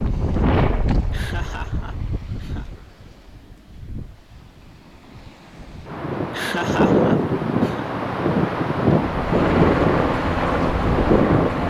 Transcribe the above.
(no speech)